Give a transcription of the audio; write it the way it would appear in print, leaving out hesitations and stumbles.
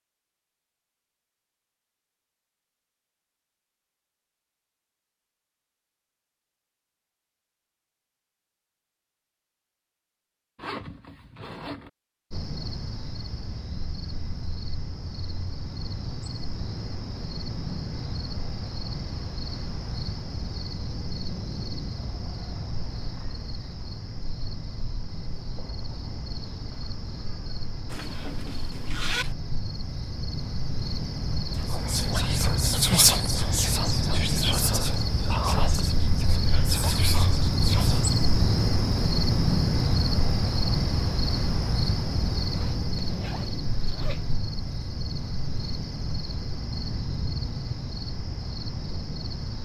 (no speech)